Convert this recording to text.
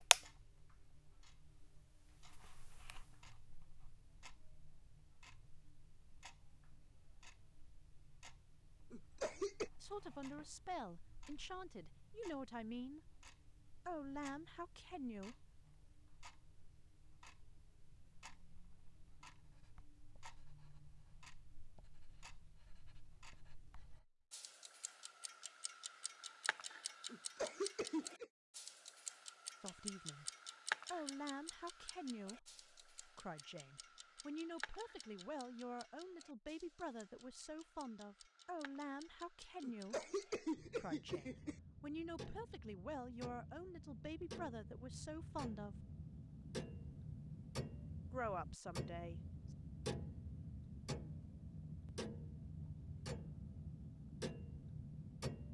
Sort of under a spell. Enchanted. You know what I mean. Oh, Lamb, how can you? Soft evening. Oh, Lamb, how can you? Cried Jane. When you know perfectly well you're our own little baby brother that we're so fond of. Oh, Lamb, how can you? Cried Jane. When you know perfectly well you're our own little baby brother that we're so fond of. Grow up someday.